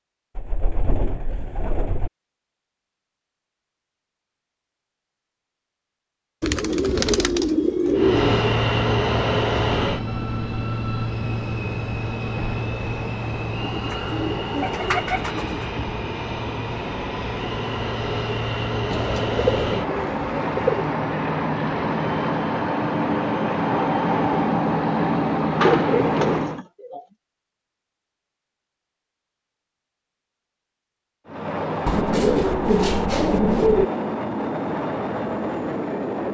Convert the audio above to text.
(no speech)